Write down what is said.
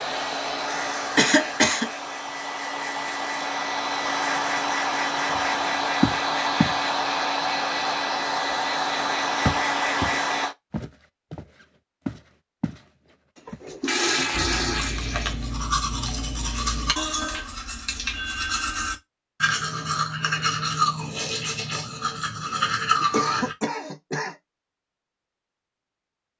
(no speech)